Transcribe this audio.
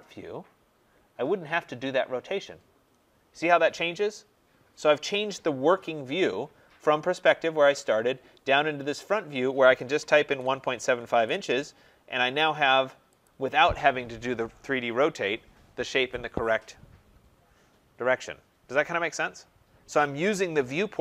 view, I wouldn't have to do that rotation. See how that changes? So I've changed the working view from perspective, where I started, down into this front view where I can just type in 1.75 inches, and I now have, without having to do the 3D rotate, the shape in the correct direction. Does that kind of make sense? So I'm using the viewport